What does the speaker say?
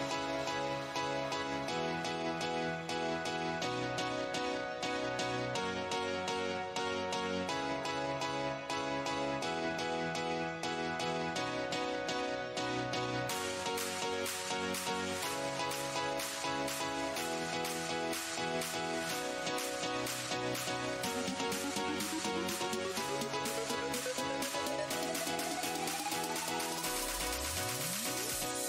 (no speech)